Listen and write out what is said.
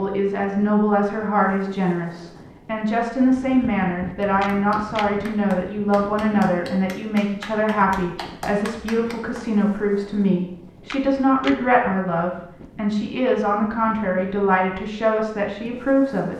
is as noble as her heart is generous. And just in the same manner that I am not sorry to know that you love one another and that you make each other happy, as this beautiful casino proves to me. She does not regret our love, and she is, on the contrary, delighted to show us that she approves of it.